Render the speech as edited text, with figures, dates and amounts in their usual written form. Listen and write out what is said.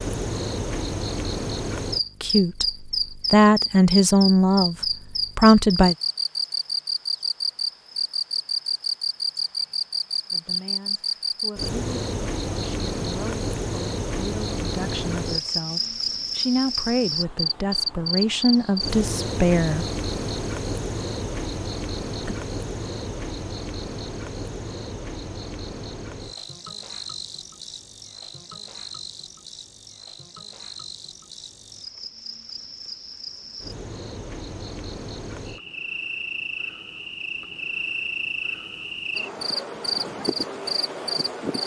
Cute. That and his own love, prompted by the man who reduction of herself, she now prayed with the desperation of despair.